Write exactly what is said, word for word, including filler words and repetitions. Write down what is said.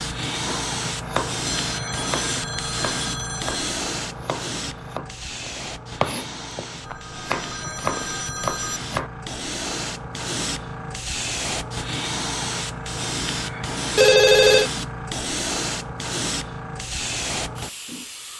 (no speech)